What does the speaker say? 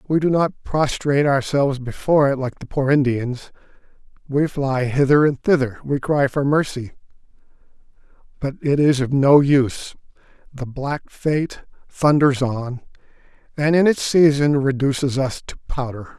We do not prostrate ourselves before it like the poor Indians. We fly hither and thither. We cry for mercy. But it is of no use. The black fate thunders on, and in its season reduces us to powder.